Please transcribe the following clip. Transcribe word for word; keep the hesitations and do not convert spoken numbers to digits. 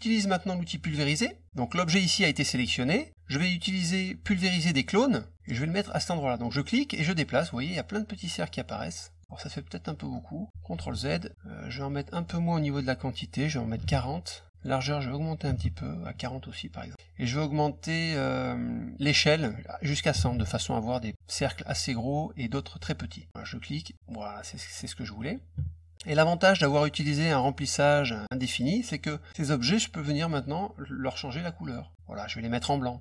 J'utilise maintenant l'outil pulvériser. Donc l'objet ici a été sélectionné. Je vais utiliser pulvériser des clones et je vais le mettre à cet endroit-là. Donc je clique et je déplace. Vous voyez, il y a plein de petits cercles qui apparaissent. Alors ça fait peut-être un peu beaucoup. contrôle Z. Euh, je vais en mettre un peu moins au niveau de la quantité. Je vais en mettre quarante. Largeur, je vais augmenter un petit peu, à quarante aussi par exemple. Et je vais augmenter euh, l'échelle jusqu'à cent, de façon à avoir des cercles assez gros et d'autres très petits. Voilà, je clique, voilà, c'est ce que je voulais. Et l'avantage d'avoir utilisé un remplissage indéfini, c'est que ces objets, je peux venir maintenant leur changer la couleur. Voilà, je vais les mettre en blanc.